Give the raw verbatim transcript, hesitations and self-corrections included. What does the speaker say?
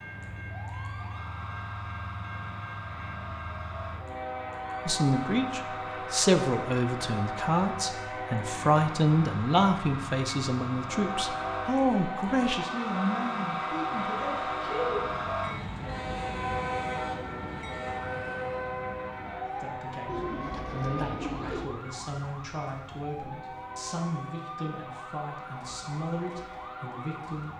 Crossing the bridge, several overturned carts and frightened and laughing faces among the troops. Oh, gracious me, the gate, and the latch rattled as someone tried to open it. Some victim had fight and smothered it, and the victim